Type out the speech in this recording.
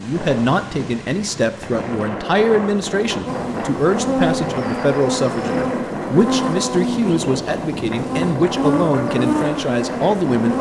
You had not taken any step throughout your entire administration to urge the passage of the Federal Suffrage Act, which Mr. Hughes was advocating and which alone can enfranchise all the women